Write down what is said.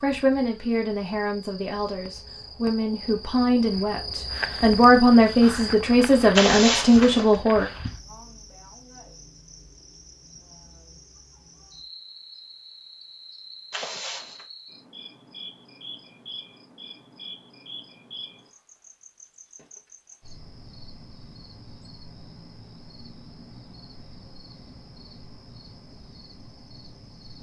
Fresh women appeared in the harems of the elders, women who pined and wept, and bore upon their faces the traces of an unextinguishable horror.